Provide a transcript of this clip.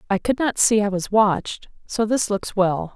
I could not see I was watched, so this looks well.